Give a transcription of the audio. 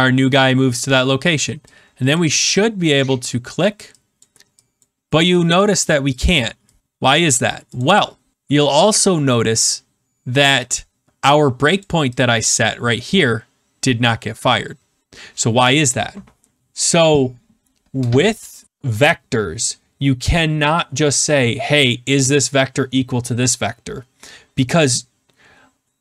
our new guy moves to that location. And then we should be able to click, but you notice that we can't. Why is that? Well, you'll also notice that our breakpoint that I set right here did not get fired. So why is that? So with vectors, you cannot just say, hey, is this vector equal to this vector? Because